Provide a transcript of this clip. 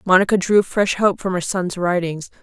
Monica drew fresh hope from her son's writings,